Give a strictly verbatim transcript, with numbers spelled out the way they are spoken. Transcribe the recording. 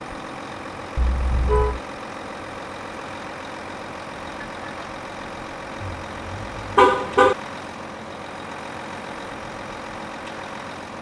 (no speech)